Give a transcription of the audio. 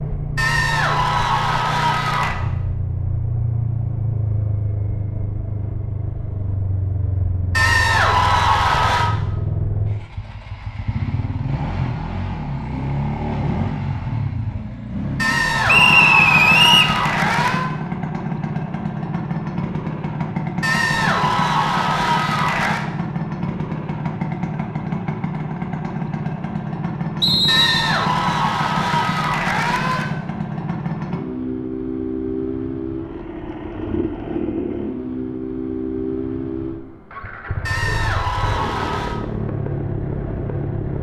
(no speech)